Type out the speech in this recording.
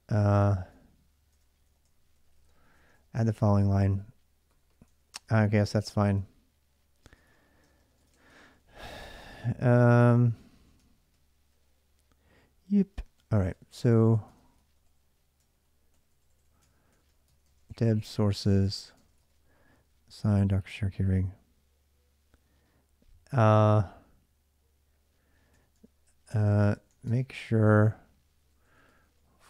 Add the following line. I guess that's fine. Yep. All right. So deb sources assign Docker share keyring. Make sure